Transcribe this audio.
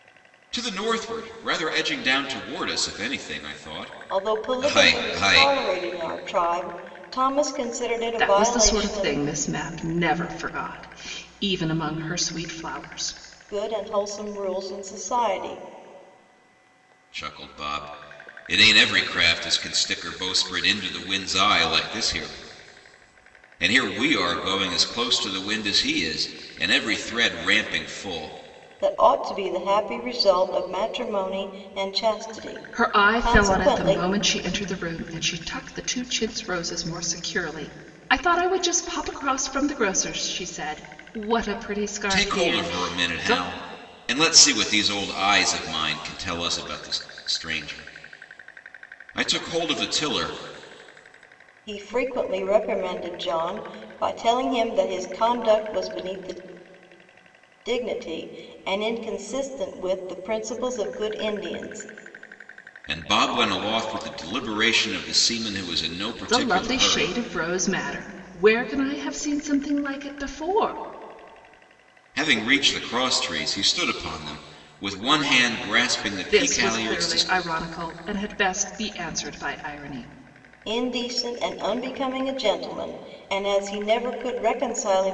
To the northward, rather edging down toward us, if anything, I thought. Although polygamy was tolerated in our tribe, Thomas considered it a violation. That was the sort of thing Miss Mapp never forgot, even among her sweet flowers. Good and wholesome rules in society, chuckled Bob. It ain't every craft as can stick her bowsprit into the wind's eye like this here. And here we are going as close to the wind as he is, and every thread ramping full. That ought to be the happy result of matrimony and chastity. Her eye fell on it the moment she entered the room, and she tucked the 2 chintz roses more securely. I thought I would just pop across from the grocer's, she said. What a pretty scarf. Take hold of her a minute, Hal, and let's see what these old eyes of mine can tell us about this stranger. I took hold of the tiller. He frequently reprimanded John by telling him that his conduct was beneath the dignity and inconsistent with the principles of good Indians. And Bob went aloft with the deliberation of the seaman who was in no particular hurry. The lovely shade of rose madder. Where can I have seen something like it before? Having reached the cross trees, he stood upon them, with one hand grasping the peak halyards. This was clearly ironical, and had best be answered by irony. Indecent and unbecoming a gentleman, and as he never could reconcile